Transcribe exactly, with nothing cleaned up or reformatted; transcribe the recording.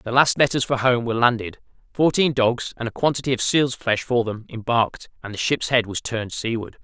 The last letters for home were landed. Fourteen dogs and a quantity of seal's flesh for them embarked, and the ship's head was turned seaward.